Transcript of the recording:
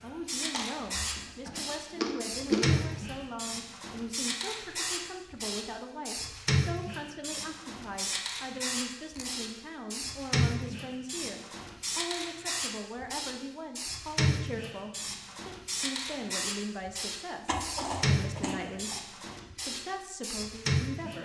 Oh dear no. Mr. Weston, who had been with her so long, and who seemed so perfectly comfortable without a wife, so constantly occupied, either in his business in town or among his friends here, always acceptable wherever he went, always cheerful. I understand what you mean by success, said Mr. Knightley. Success supposes endeavor,